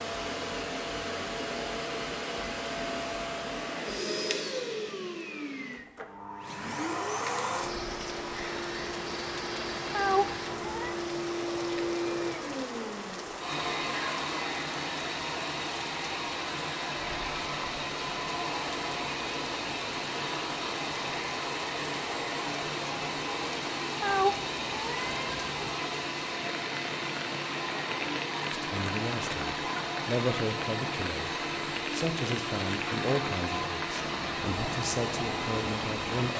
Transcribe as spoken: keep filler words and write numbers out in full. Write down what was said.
Ow. Ow. And the last type, Levodopa-follicular, such as is found in all kinds of roots, and which is said to occur in about one